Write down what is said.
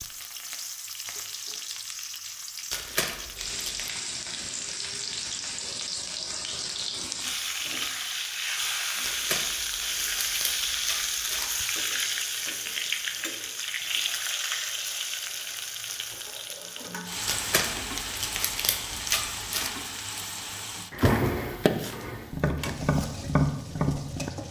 (no speech)